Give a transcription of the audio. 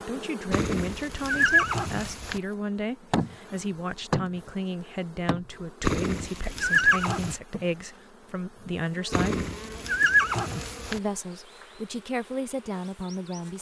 "Don't you dread the winter, Tommy Tit?" asked Peter one day, as he watched Tommy clinging head down to a twig as he pecked some tiny insect eggs from the underside. The vessels, which he carefully set down upon the ground